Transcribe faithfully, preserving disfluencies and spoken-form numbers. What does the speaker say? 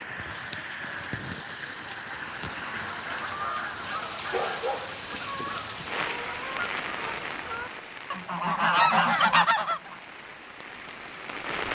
(no speech)